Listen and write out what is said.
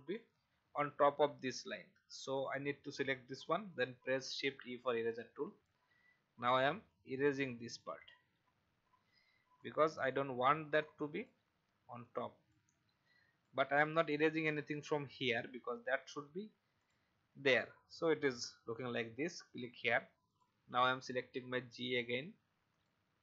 be on top of this line. So I need to select this one, then press Shift E for eraser tool. Now I am erasing this part because I don't want that to be on top, but I am not erasing anything from here because that should be there. So it is looking like this. Click here. Now I am selecting my G again,